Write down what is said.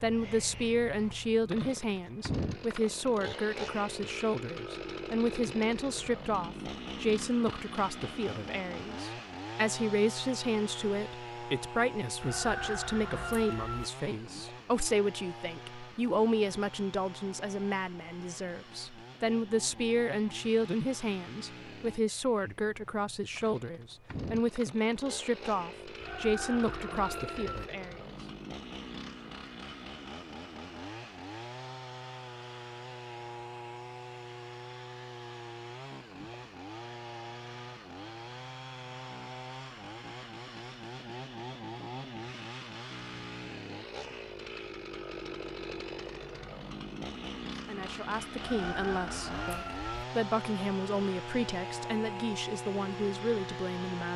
Then with the spear and shield in his hands, with his sword girt across his shoulders, and with his mantle stripped off, Jason looked across the field of Ares. As he raised his hands to it, its brightness was such as to make a flame on his face. Oh, say what you think. You owe me as much indulgence as a madman deserves. Then with the spear and shield in his hands, with his sword girt across his shoulders, and with his mantle stripped off, Jason looked across the field of Ares. Ask the king unless that Buckingham was only a pretext and that Guiche is the one who is really to blame in the matter.